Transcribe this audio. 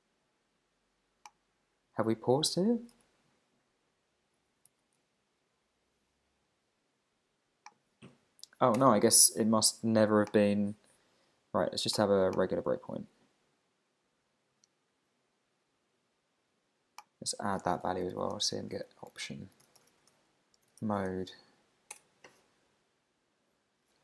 Have we paused here? Oh no, I guess it must never have been. Right, let's just have a regular breakpoint. Let's add that value as well. See and get option mode.